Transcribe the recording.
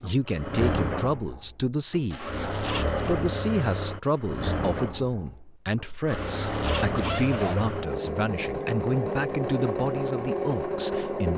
You can take your troubles to the sea, but the sea has troubles of its own and frets. I could feel the rafters vanishing and going back into the bodies of the oaks in